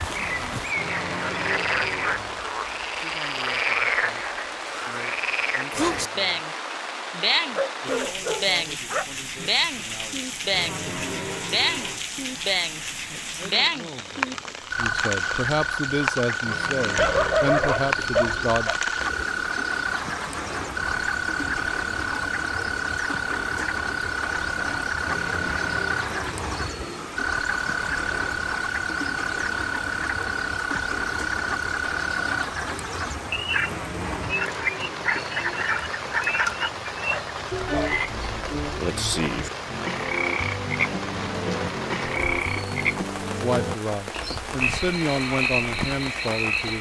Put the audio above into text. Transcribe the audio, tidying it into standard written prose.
Bang. Bang. Bang. Bang. Bang. Bang. Bang. Bang. He said, perhaps it is as you say, and perhaps it is God. Let's see. Wife arrived, and Simeon went on a hand trolley to the